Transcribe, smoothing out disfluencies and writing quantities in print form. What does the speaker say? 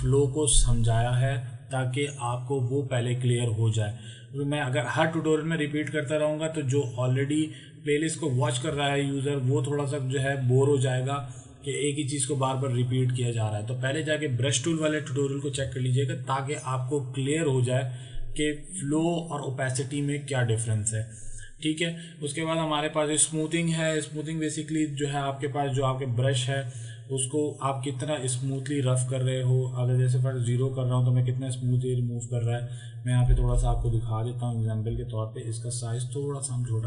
Flow को समझाया है ताकि आपको वो पहले क्लियर हो जाए। मैं अगर हर ट्यूटोरियल में रिपीट करता रहूँगा तो जो ऑलरेडी प्लेलिस्ट को वॉच कर रहा है यूज़र वो थोड़ा सा जो है बोर हो जाएगा कि एक ही चीज़ को बार बार रिपीट किया जा रहा है। तो पहले जाके ब्रश टूल वाले ट्यूटोरियल को चेक कर लीजिएगा ताकि आपको क्लियर हो जाए कि फ्लो और ओपेसिटी में क्या डिफरेंस है। ठीक है, उसके बाद हमारे पास स्मूथिंग है। स्मूथिंग बेसिकली जो है आपके पास जो आपके ब्रश है उसको आप कितना स्मूथली रफ़ कर रहे हो। अगर जैसे फॉर 0 कर रहा हूँ तो मैं कितना स्मूथली रिमूव कर रहा है। मैं यहाँ पे थोड़ा सा आपको दिखा देता हूँ एग्जांपल के तौर पे। इसका साइज़ थोड़ा सा हम छोटा